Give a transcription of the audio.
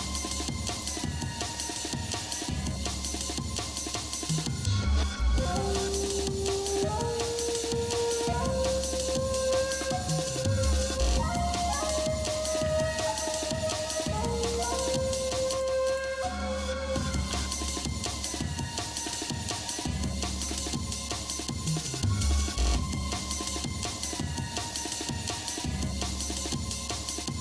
(no speech)